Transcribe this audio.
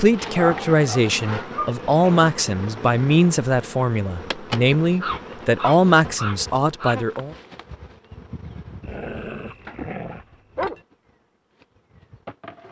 complete characterization of all maxims by means of that formula, namely, that all maxims ought by their own